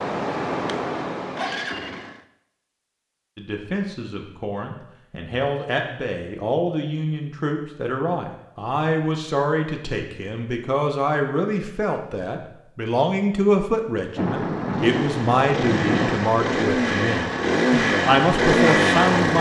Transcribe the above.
the defenses of Corinth and held at bay all the Union troops that arrived. I was sorry to take him because I really felt that, belonging to a foot regiment, it was my duty to march with the men. I must perform sound